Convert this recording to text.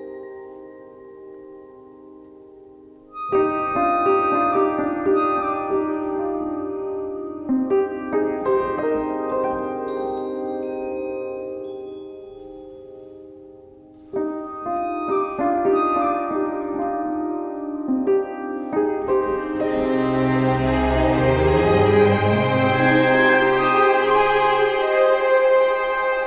(no speech)